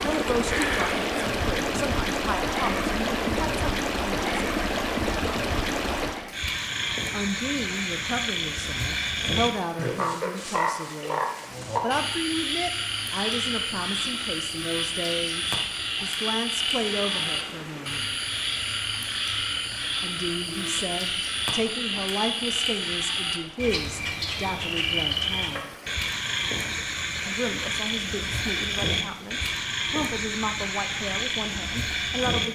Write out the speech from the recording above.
One of those street rockets, sometimes piled promise and that's something on the Undine, recovering herself, held out her hand impulsively. But I'll freely admit, I wasn't a promising case in those days. His glance played over her for a moment. Undine, he said, taking her lifeless fingers into his daintily gloved hand. A grimace on his big, smooth, ruddy countenance, rumpled his mop of white hair with one hand, and rattled the